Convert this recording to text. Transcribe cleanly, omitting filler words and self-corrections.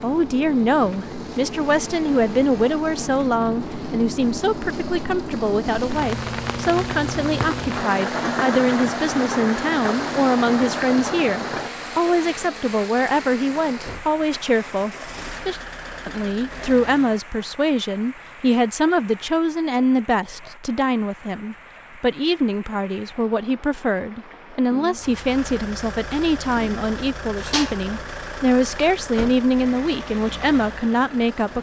Oh dear, no. Mr. Weston, who had been a widower so long, and who seemed so perfectly comfortable without a wife, so constantly occupied, either in his business in town or among his friends here, always acceptable wherever he went, always cheerful. Presently, through Emma's persuasion, he had some of the chosen and the best to dine with him, but evening parties were what he preferred, and unless he fancied himself at any time unequal to company, there was scarcely an evening in the week in which Emma could not make up a